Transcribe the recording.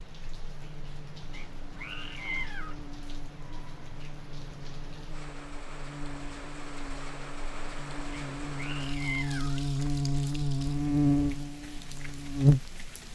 (no speech)